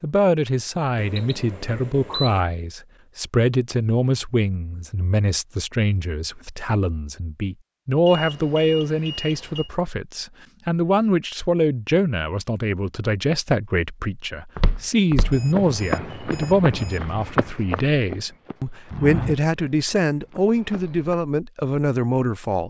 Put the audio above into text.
The bird at his side emitted terrible cries, spread its enormous wings, and menaced the strangers with talons and beaks. Nor have the whales any taste for the prophets, and the one which swallowed Jonah was not able to digest that great preacher. Seized with nausea, it vomited him after 3 days, when it had to descend owing to the development of another motor fault.